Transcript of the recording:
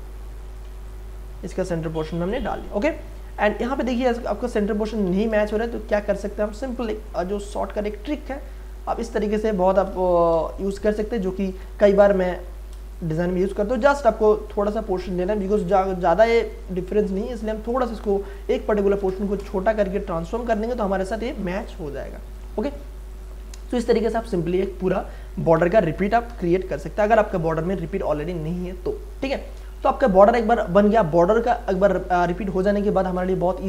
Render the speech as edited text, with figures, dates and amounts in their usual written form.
इसका centre portion में हमने डाल दिया। ओके, एंड यहाँ पे देखिए आपका सेंटर पोर्शन नहीं मैच हो रहा है तो क्या कर सकते हैं हम, सिंपल जो शॉर्टकट एक ट्रिक है, आप इस तरीके से बहुत आप यूज़ कर सकते हैं, जो कि कई बार मैं डिज़ाइन में यूज़ करता हूँ। जस्ट आपको थोड़ा सा पोर्शन देना है, बिकॉज ज़्यादा ये डिफरेंस नहीं है, इसलिए हम थोड़ा सा इसको एक पर्टिकुलर पोर्शन को छोटा करके ट्रांसफॉर्म कर देंगे तो हमारे साथ ये मैच हो जाएगा। ओके, तो इस तरीके से आप सिंपली एक पूरा बॉर्डर का रिपीट आप क्रिएट कर सकते हैं, अगर आपका बॉर्डर में रिपीट ऑलरेडी नहीं है तो। ठीक है, तो आपका बॉर्डर एक बार बन गया। बॉर्डर का एक बार रिपीट हो जाने के बाद हमारे लिए बहुत